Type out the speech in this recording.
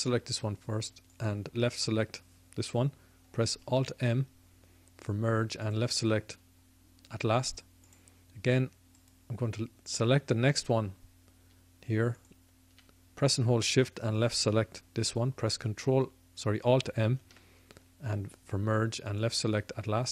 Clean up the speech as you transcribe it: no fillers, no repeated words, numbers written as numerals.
select this one first and left select this one. Press Alt M for merge and left select at last. Again, I'm going to select the next one here. Press and hold Shift and left select this one. Press Alt M and for merge and left select at last.